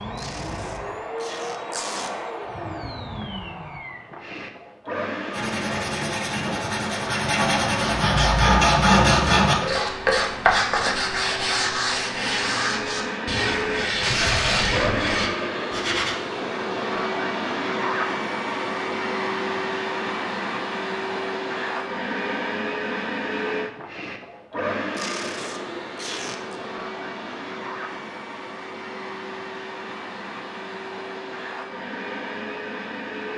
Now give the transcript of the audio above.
(no speech)